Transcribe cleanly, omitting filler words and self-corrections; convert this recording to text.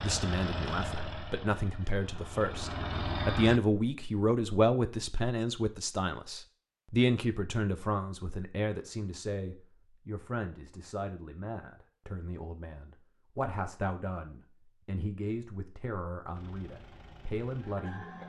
This demanded no effort, but nothing compared to the first. At the end of a week, he wrote as well with this pen as with the stylus. The innkeeper turned to Franz with an air that seemed to say, "Your friend is decidedly mad," turned the old man. "What hast thou done?" And he gazed with terror on Rita, pale and bloody,